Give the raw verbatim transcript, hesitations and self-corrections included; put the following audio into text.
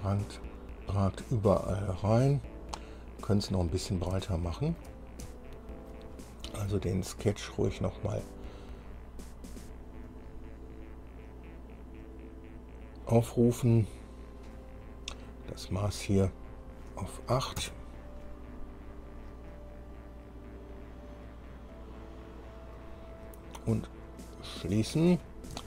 Handdraht überall rein. Wir können es noch ein bisschen breiter machen. Also den Sketch ruhig nochmal aufrufen. Das Maß hier auf acht. Und schließen.